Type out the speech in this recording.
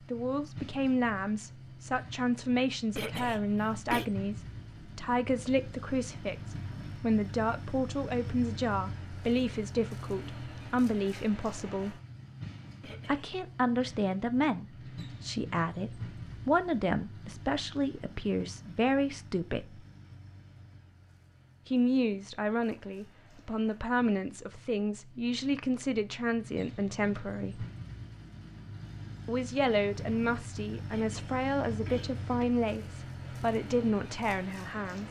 The wolves became lambs. Such transformations occur in last agonies. Tigers lick the crucifix. When the dark portal opens ajar, belief is difficult, unbelief impossible. I can't understand the men, she added. One of them especially appears very stupid. He mused, ironically, upon the permanence of things usually considered transient and temporary. It was yellowed and musty and as frail as a bit of fine lace, but it did not tear in her hands.